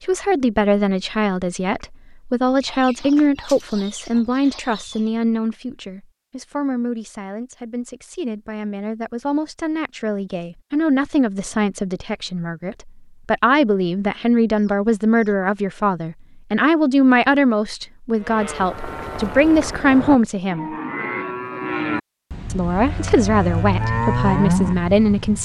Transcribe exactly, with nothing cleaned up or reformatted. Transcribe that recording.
She was hardly better than a child as yet, with all a child's ignorant hopefulness and blind trust in the unknown future. His former moody silence had been succeeded by a manner that was almost unnaturally gay. "I know nothing of the science of detection, Margaret, but I believe that Henry Dunbar was the murderer of your father, and I will do my uttermost, with God's help, to bring this crime home to him." "Laura, it is rather wet," replied Missus Madden in a